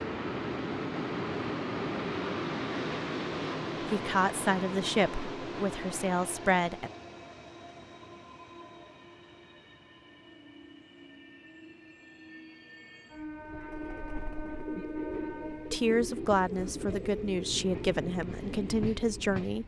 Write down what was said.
He caught sight of the ship with her sails spread. Tears of gladness for the good news she had given him, and continued his journey